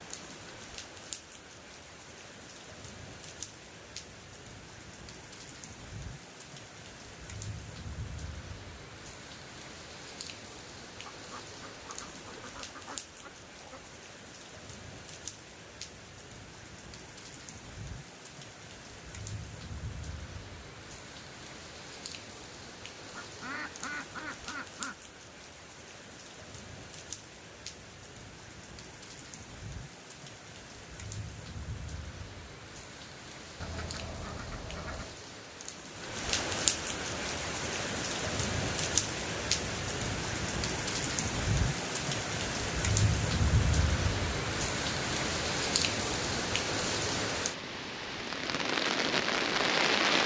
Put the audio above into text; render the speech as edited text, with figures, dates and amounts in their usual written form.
(no speech)